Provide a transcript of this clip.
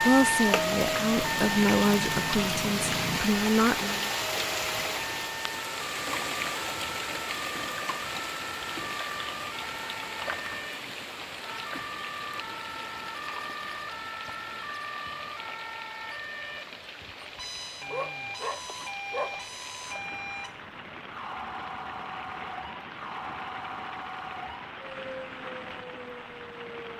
Well, Sarah, out of my large acquaintance, they are not.